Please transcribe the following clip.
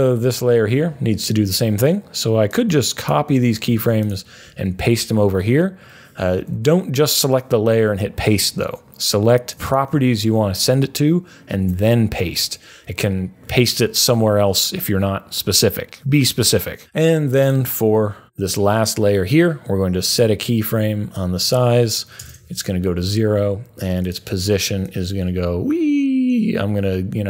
This layer here needs to do the same thing. So I could just copy these keyframes and paste them over here. Don't just select the layer and hit paste though. Select properties you want to send it to and then paste. It can paste it somewhere else if you're not specific. Be specific. And then for this last layer here, we're going to set a keyframe on the size. It's going to go to 0 and its position is going to go, wee. I'm going to,